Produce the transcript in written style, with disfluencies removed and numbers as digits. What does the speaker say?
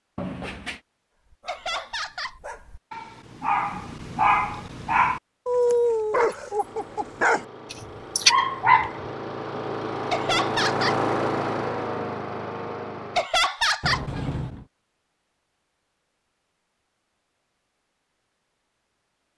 (no speech)